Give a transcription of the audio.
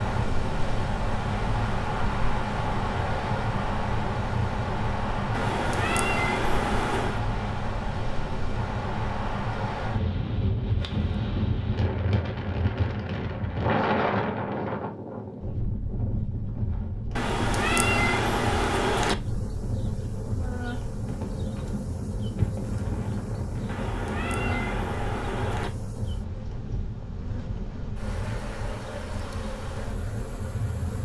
(no speech)